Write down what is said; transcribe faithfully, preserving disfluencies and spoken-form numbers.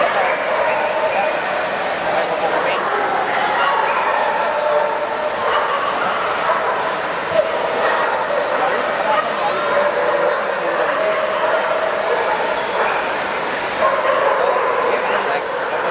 (no speech)